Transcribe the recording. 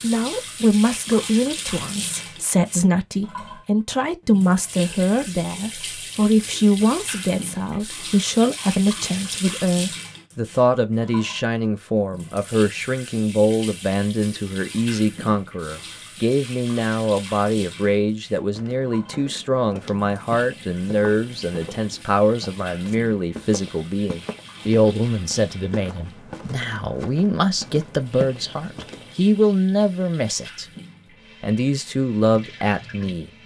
Now we must go in at once, said Snati, and try to master her there, for if she once gets out, we shall have a chance with her. The thought of Nettie's shining form, of her shrinking bold abandon to her easy conqueror, gave me now a body of rage that was nearly too strong for my heart and nerves and the tense powers of my merely physical being. The old woman said to the maiden, "Now we must get the bird's heart. He will never miss it." And these two loved at me,